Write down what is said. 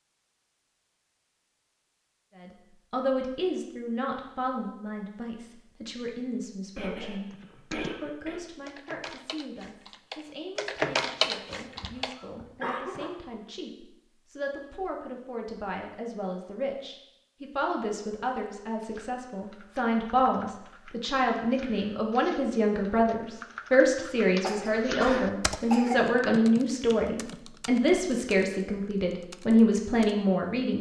said, although it is through not following my advice that you are in this misfortune. For it goes to my heart to see you thus. His aim was to make it cheerful, useful, and at the same time cheap, so that the poor could afford to buy it as well as the rich. He followed this with others as successful, signed Balls, the child nickname of one of his younger brothers. First series was hardly over when he was at work on a new story, and this was scarcely completed when he was planning more reading